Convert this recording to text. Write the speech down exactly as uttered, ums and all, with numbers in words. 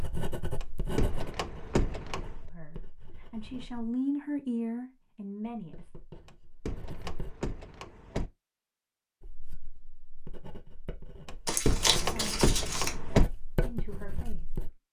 her, and she shall lean her ear in many a into her face.